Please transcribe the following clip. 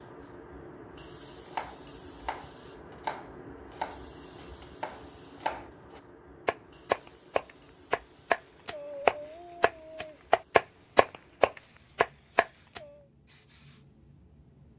(no speech)